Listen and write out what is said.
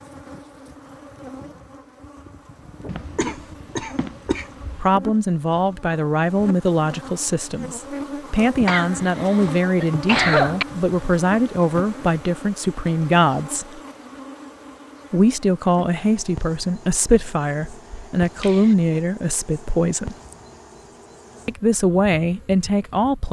Problems involved by the rival mythological systems. Pantheons not only varied in detail, but were presided over by different supreme gods. We still call a hasty person a spitfire, and a calumniator a spit poison. Take this away and take all